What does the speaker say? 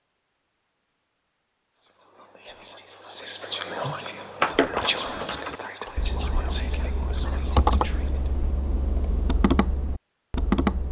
(no speech)